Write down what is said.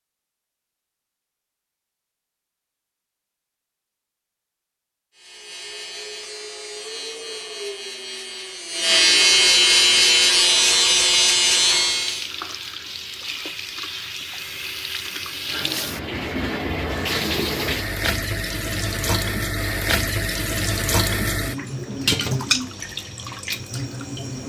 (no speech)